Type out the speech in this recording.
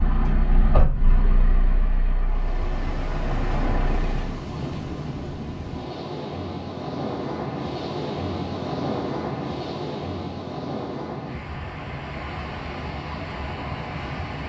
(no speech)